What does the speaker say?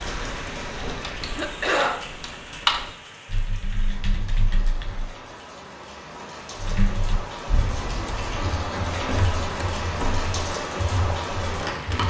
(no speech)